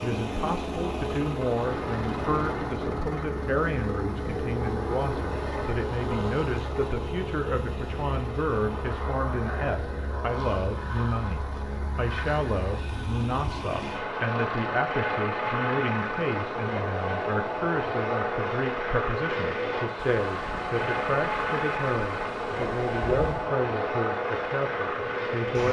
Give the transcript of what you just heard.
It is impossible to do more than refer to the supposed Aryan roots contained in the glossary, but it may be noticed that the future of the Quechuan verb is formed in F, I love, Nunani. I shall love, Nunasa, and that the affixes denoting taste in the noun are cursive of the Greek preposition, to say that the cracks of the tongue that may be well praised towards the castle,